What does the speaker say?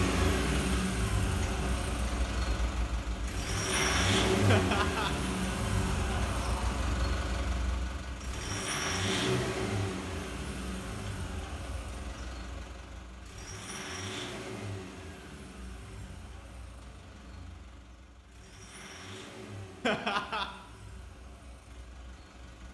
Ha ha ha!